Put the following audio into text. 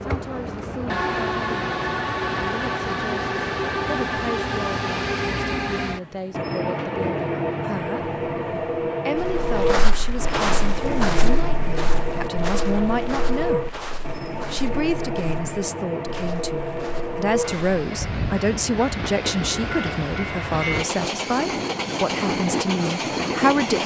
Sometimes the scenes and lights are just probably crazy the old man must have been in the days of the building. Huh? Emily felt as if she was passing through another nightmare. Captain Osborne might not know. She breathed again as this thought came to her. And as to Rose, I don't see what objection she could have made if her father was satisfied. What happens to me? How ridiculous!